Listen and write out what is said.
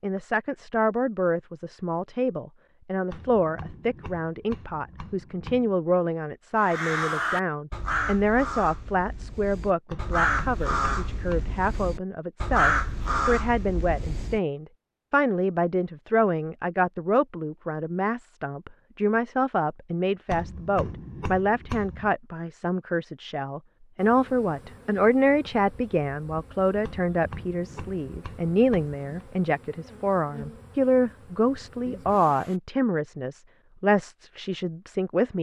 In the second starboard berth was a small table, and on the floor a thick round inkpot, whose continual rolling on its side made me look down, and there I saw a flat square book with black covers, which curved half open of itself, for it had been wet and stained. Finally, by dint of throwing, I got the rope loop round a mast stump, drew myself up, and made fast the boat, my left hand cut by some cursed shell. And all for what? An ordinary chat began, while Clodagh turned up Peter's sleeve, and kneeling there, injected his forearm. Ghostly awe and timorousness, lest she should sink with me